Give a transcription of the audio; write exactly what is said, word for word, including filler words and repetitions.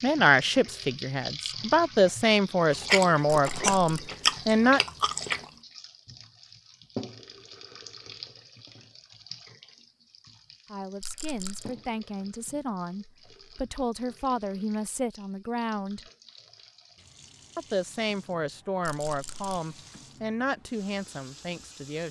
and our ship's figureheads. About the same for a storm or a calm, and not... Pile of skins for Thankan to sit on, but told her father he must sit on the ground. Not the same for a storm or a calm, and not too handsome, thanks to the ocean.